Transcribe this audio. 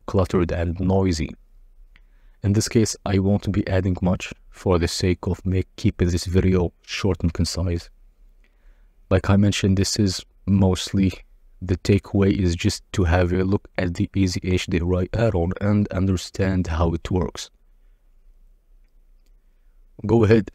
cluttered and noisy. In this case, I won't be adding much for the sake of keeping this video short and concise. Like I mentioned, this is mostly the takeaway is just to have a look at the EasyHDRI add-on and understand how it works. Go ahead